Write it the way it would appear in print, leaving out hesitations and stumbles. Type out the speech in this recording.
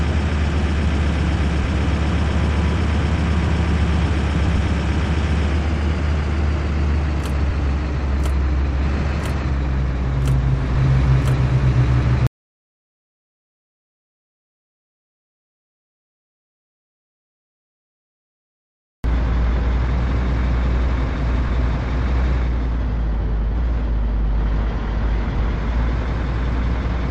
(no speech)